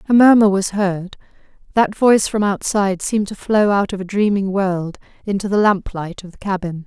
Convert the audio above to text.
A murmur was heard. That voice from outside seemed to flow out of a dreaming world into the lamplight of the cabin.